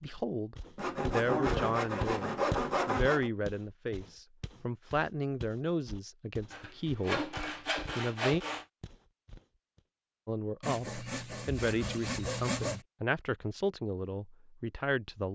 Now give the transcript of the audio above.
Behold, there were John and Dora, very red in the face, from flattening their noses against the keyhole, in a vain and were up and ready to receive company, and after consulting a little, retired to the